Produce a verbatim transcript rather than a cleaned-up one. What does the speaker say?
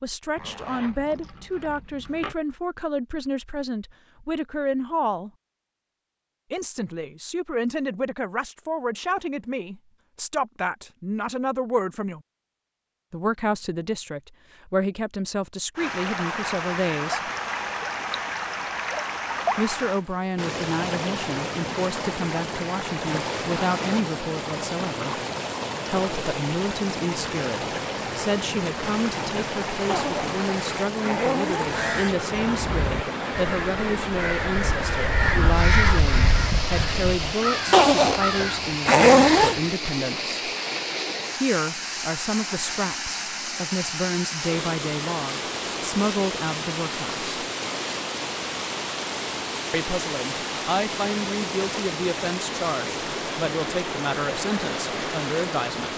was stretched on bed, two doctors, matron, four colored prisoners present, Whitaker in hall. Instantly, Superintendent Whitaker rushed forward, shouting at me, "Stop that! Not another word from you!" The workhouse to the district, where he kept himself discreetly hidden for several days. Mister O'Brien was denied admission and forced to come back to Washington without any report whatsoever. Felt but militant in spirit. Said she had come to take her place with the women struggling for liberty in the same spirit that her revolutionary ancestor, Elijah Zane, had carried bullets to the fighters in the war for independence. Here are some of the scraps of Miss Burns' day-by-day log, smuggled out of the workhouse. Very puzzling. I find you guilty of the offense charged, but will take the matter of sentence under advisement.